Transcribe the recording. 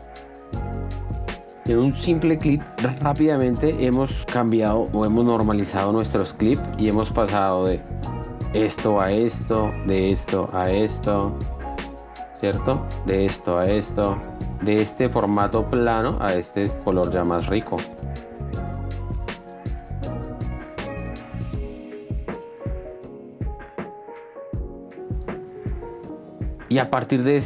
En un simple clip rápidamente hemos cambiado o hemos normalizado nuestros clips y hemos pasado de esto a esto, de esto a esto, ¿cierto? De esto a esto, de este formato plano a este color ya más rico. Y a partir de